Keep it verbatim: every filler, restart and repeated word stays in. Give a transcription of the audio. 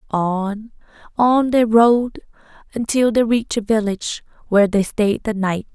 On, on they rode, until they reached a village, where they stayed the night.